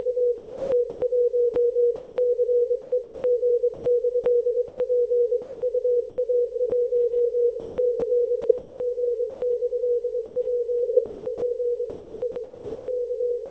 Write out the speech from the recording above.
(no speech)